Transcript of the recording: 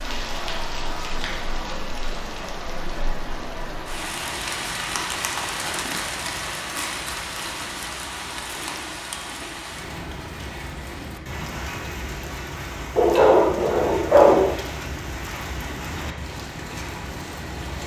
(no speech)